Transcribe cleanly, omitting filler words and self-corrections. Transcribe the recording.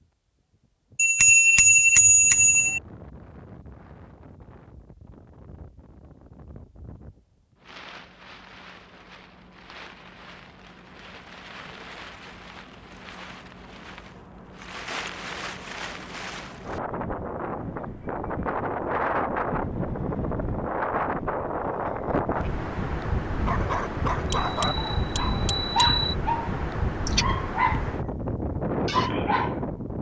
(no speech)